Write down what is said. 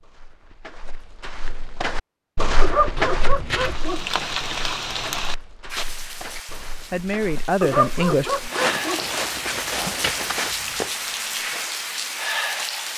Had married other than English.